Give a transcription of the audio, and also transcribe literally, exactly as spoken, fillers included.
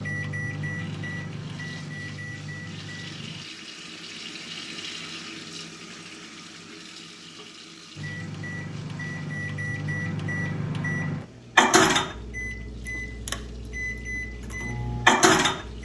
(no speech)